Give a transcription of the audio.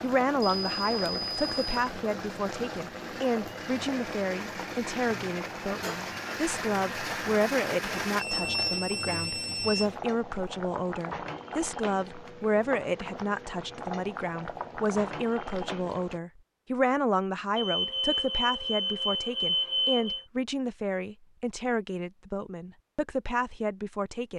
He ran along the high road, took the path he had before taken, and, reaching the ferry, interrogated the boatman. This glove, wherever it had not touched the muddy ground, was of irreproachable odor. He ran along the high road, took the path he had before taken, and, reaching the ferry, interrogated the boatman.